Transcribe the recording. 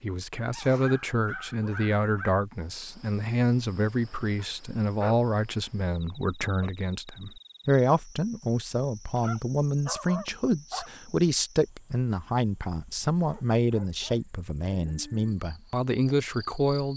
He was cast out of the church into the outer darkness, and the hands of every priest and of all righteous men were turned against him. Very often also upon the women's French hoods would he stick in the hind part, somewhat made in the shape of a man's member. While the English recoiled,